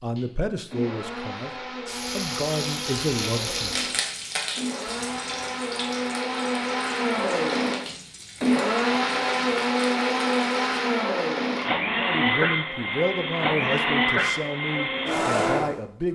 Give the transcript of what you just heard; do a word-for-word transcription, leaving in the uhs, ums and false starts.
On the pedestal was carved, "A garden is a luxury." The woman prevailed upon her husband to sell me and buy a big